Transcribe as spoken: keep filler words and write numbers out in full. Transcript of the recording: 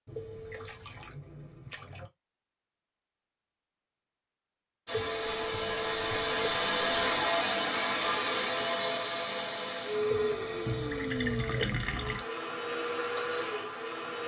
(no speech)